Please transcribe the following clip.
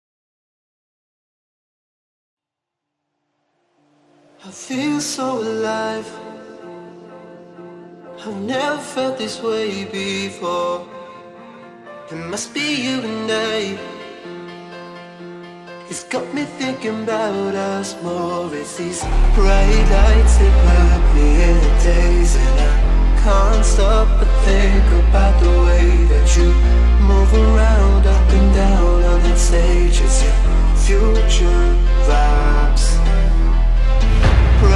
I feel so alive. I've never felt this way before. It must be you and I. It's got me thinking about us more. It's these bright lights that put me in a daze, and I can't stop but think about the way that you move around up and down on that stage. It's your future vibes.